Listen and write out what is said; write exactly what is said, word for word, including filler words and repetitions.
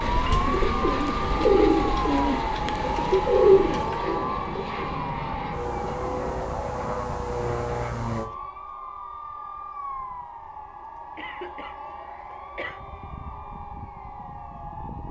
(no speech)